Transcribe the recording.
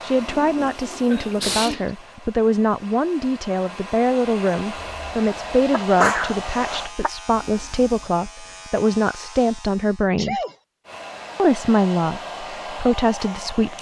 She had tried not to seem to look about her, but there was not one detail of the bare little room, from its faded rug to the patched but spotless tablecloth, that was not stamped on her brain. "Alice, my love," protested the sweet